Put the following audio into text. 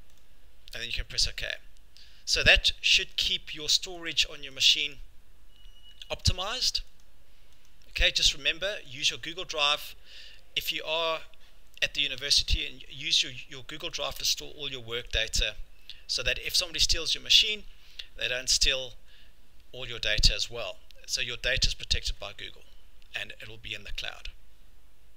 and then you can press OK. So that should keep your storage on your machine optimized. Okay, just remember, use your Google Drive. If you are at the university, and use your Google Drive to store all your work data, so that if somebody steals your machine, they don't steal all your data as well. So your data is protected by Google, and it will be in the cloud.